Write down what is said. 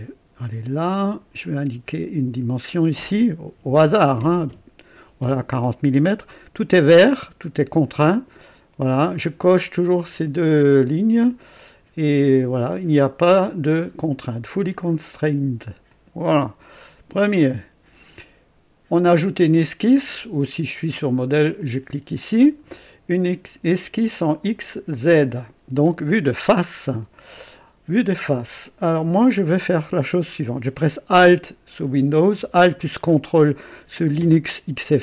Allez, là, je vais indiquer une dimension ici, au hasard, hein. Voilà, 40 mm. Tout est vert, tout est contraint. Voilà, je coche toujours ces deux lignes. Et voilà, il n'y a pas de contrainte. Fully constrained. Voilà. Premier. On ajoute une esquisse, ou si je suis sur modèle, je clique ici. Une esquisse en XZ. Donc, vue de face. Vue de face. Alors moi, je vais faire la chose suivante. Je presse Alt sur Windows, Alt plus CTRL sur Linux XFCE.